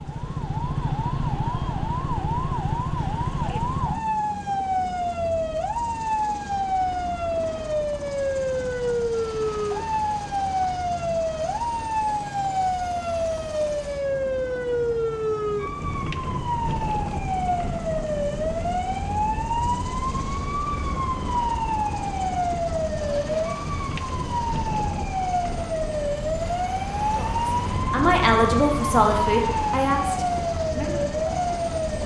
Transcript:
Am I eligible for solid food? I asked.